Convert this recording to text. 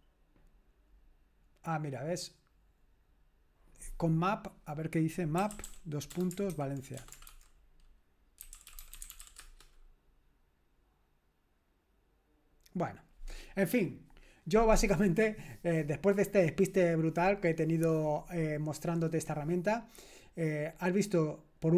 Ah, mira, ¿ves? Con map, a ver qué dice map, Valencia. Bueno, en fin, yo básicamente, después de este despiste brutal que he tenido mostrándote esta herramienta, has visto por